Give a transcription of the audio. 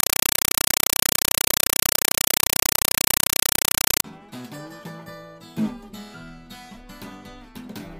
(no speech)